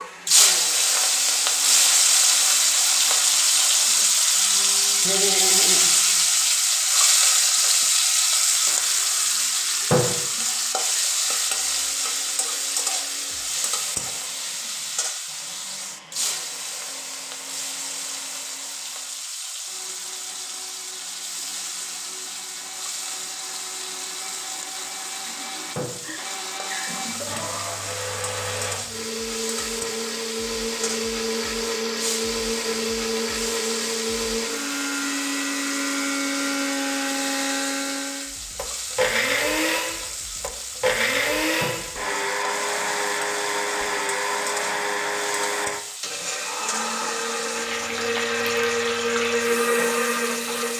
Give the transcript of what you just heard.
(no speech)